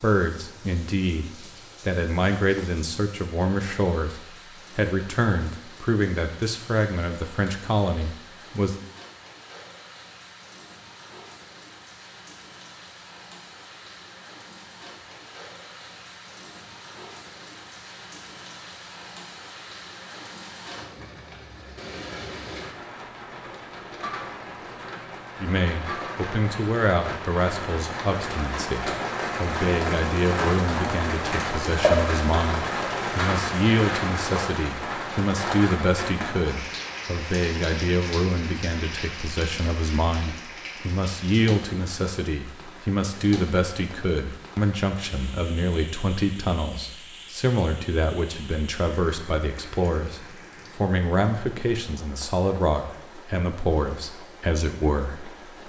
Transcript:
Birds, indeed, that had migrated in search of warmer shores, had returned, proving that this fragment of the French colony was May, hoping to wear out the rascal's obstinacy. A vague idea of ruin began to take possession of his mind. He must yield to necessity. He must do the best he could. A vague idea of ruin began to take possession of his mind. He must yield to necessity. He must do the best he could. A junction of nearly 20 tunnels, similar to that which had been traversed by the explorers, forming ramifications in the solid rock and the pores, as it were.